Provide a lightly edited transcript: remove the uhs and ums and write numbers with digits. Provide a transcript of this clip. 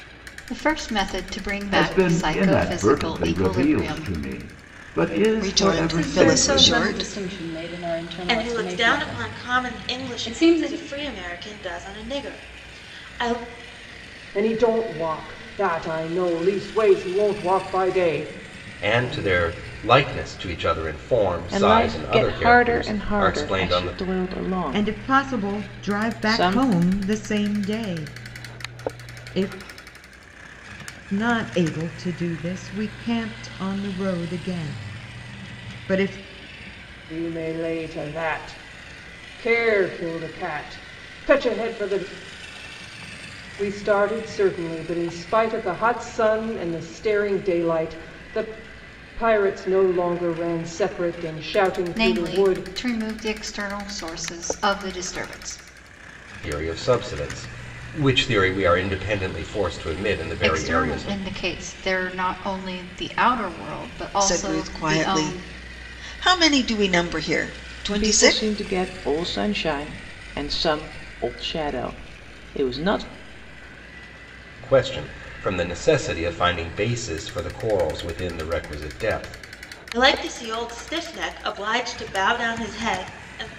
The first method to bring back psychophysical equilibrium. Rejoined Phyllis Short. And who looks down upon common English as a free American does on a nigger. And he don't walk. That I know, leastways he won't walk by day. And to their likeness to each other in form, size, and other characters are explained on the... And if possible, drive back home the same day. If not able to do this, we camped on the road again. But if... You may lay to that. Care kill the cat. Fetch ahead for the... We started, certainly, but in spite of the hot sun and the staring daylight, the pirates no longer ran separate and shouting through the wood. To remove the external sources of the disturbance. Theory of subsidence, which theory we are independently forced to admit in the very areas. External indicates they're not only the outer world, but also said Ruth quietly. How many do we number here? 26? People seem to get all sunshine and some old shadow. It was not... Question from the necessity of finding bases for the corals within the requisite depth. I like to see old Stiffneck obliged to bow down his head